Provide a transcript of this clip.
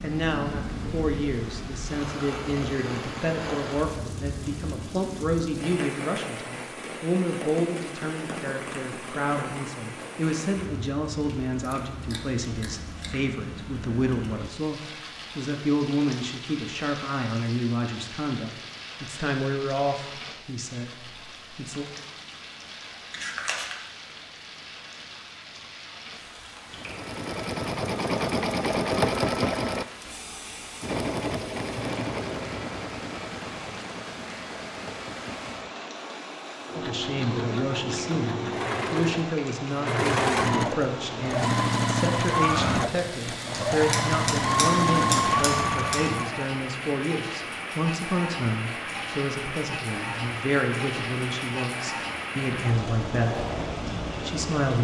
And now, after 4 years, the sensitive, injured, and pathetic little orphan has become a plump, rosy beauty of the Russian time, a woman of bold and determined character, proud and insolent. It was said that the jealous old man's object in placing his favorite with the widowed Morozov was that the old woman should keep a sharp eye on her new lodger's conduct. "It's time we were off," he said. Ashamed that Alyosha seen him, Lushenka was not able to be approached, and, except her age detective, there had not been one minute present for babies during those 4 years. Once upon a time, she was a pleasant woman, and very wicked woman she was, be it end like that. She smiled